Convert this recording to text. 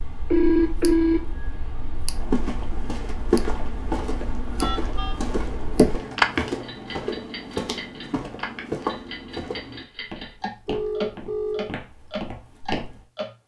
(no speech)